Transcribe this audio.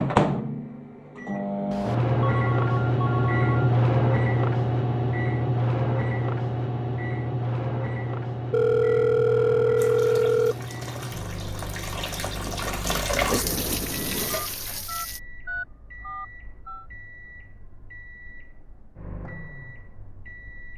(no speech)